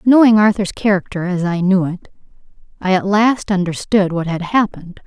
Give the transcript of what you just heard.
Knowing Arthur's character as I knew it, I at last understood what had happened